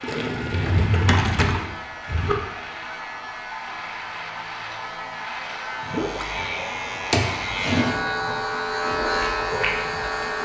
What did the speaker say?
(no speech)